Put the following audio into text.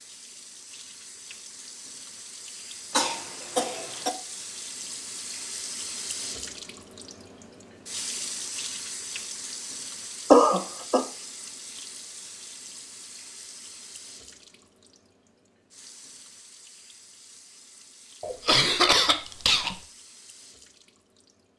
(no speech)